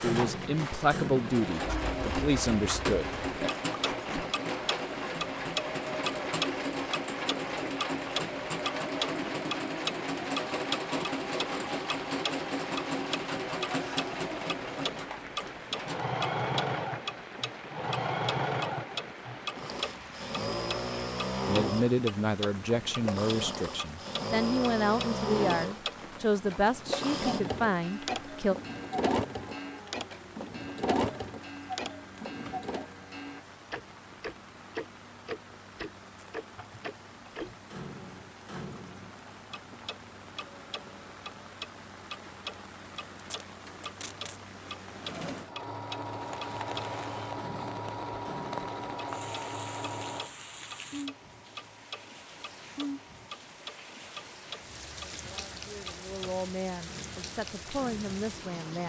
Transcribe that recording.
It was implacable duty. The police understood. It admitted of neither objection nor restriction. Then he went out into the yard, chose the best sheep he could find, killed the little old man and set to pulling him this way and that.